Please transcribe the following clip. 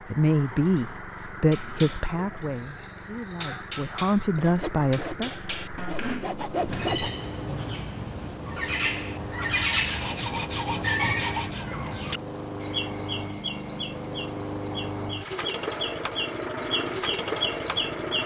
It may be that his pathway through life was haunted thus by a specter.